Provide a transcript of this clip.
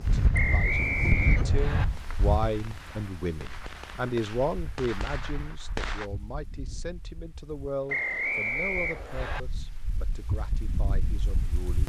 eating, wine and women, and is one who imagines that the Almighty sent him into the world for no other purpose but to gratify his unruly